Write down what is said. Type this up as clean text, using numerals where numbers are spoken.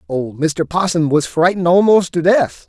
Old Mr. Possum was frightened almost to death.